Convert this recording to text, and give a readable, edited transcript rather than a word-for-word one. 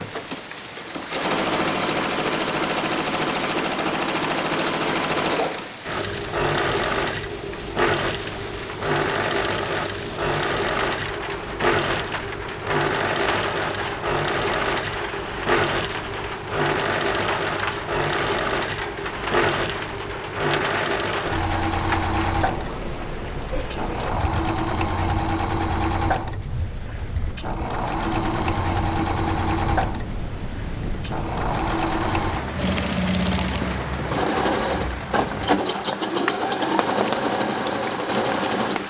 (no speech)